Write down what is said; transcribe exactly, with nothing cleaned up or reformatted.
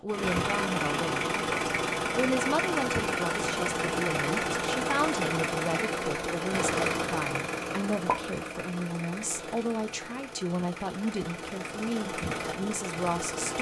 William Grandmother lived. When his mother went to the brother's chest with the linen, she found him with a ragged quilt over his head crying, "I never cared for anyone else, although I tried to when I thought you didn't care for me." Missus Ross